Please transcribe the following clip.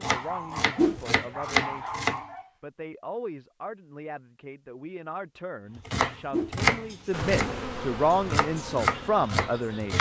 or wronging the people of other nations, but they always ardently advocate that we in our turn shall tamely submit to wrong and insult from other nations.